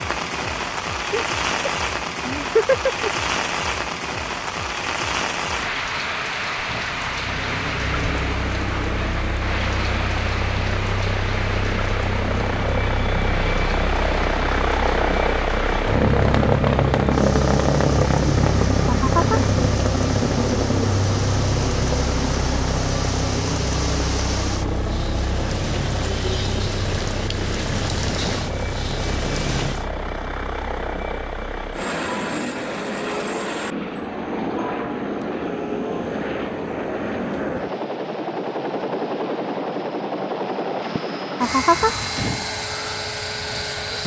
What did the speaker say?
Hahaha.